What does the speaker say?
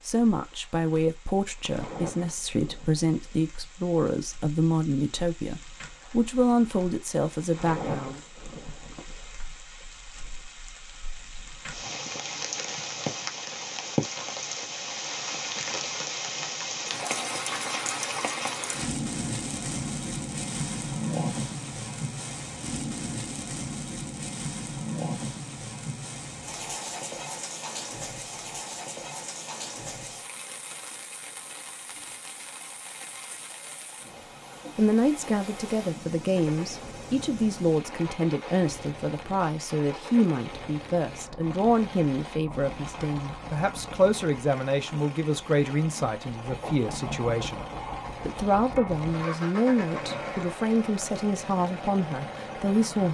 So much by way of portraiture is necessary to present the explorers of the modern utopia, which will unfold itself as a background. When the knights gathered together for the games, each of these lords contended earnestly for the prize so that he might be first and draw on him the favour of his dame. Perhaps closer examination will give us greater insight into the fierce situation. But throughout the realm there was no knight who refrained from setting his heart upon her, though he saw